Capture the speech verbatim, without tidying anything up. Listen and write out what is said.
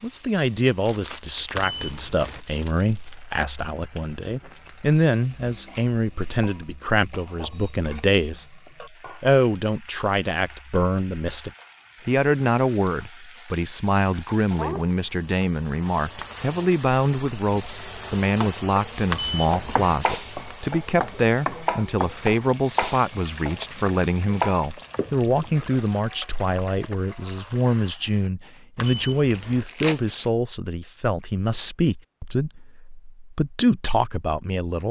"What's the idea of all this distracted stuff, Amory?" asked Alec one day. And then, as Amory pretended to be cramped over his book in a daze, "Oh, don't try to act Burne the mystic." He uttered not a word, but he smiled grimly when Mister Damon remarked, "Heavily bound with ropes, the man was locked in a small closet, to be kept there until a favorable spot was reached for letting him go." They were walking through the March twilight, where it was as warm as June, and the joy of youth filled his soul so that he felt he must speak. "But do talk about me a little.